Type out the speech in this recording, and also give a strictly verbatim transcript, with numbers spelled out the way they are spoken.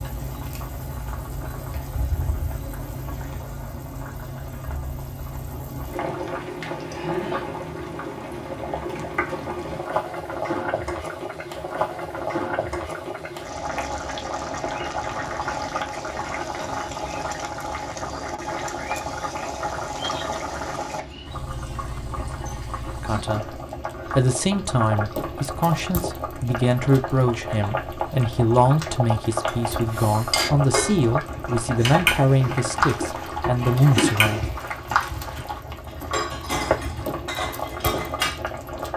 At the same time, his conscience began to reproach him, and he longed to make his peace with God. On the seal, we see the man carrying his sticks and the moon's ring.